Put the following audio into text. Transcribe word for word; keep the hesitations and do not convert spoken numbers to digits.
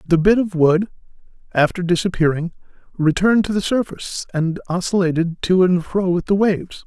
The bit of wood, after disappearing, returned to the surface and oscillated to and fro with the waves.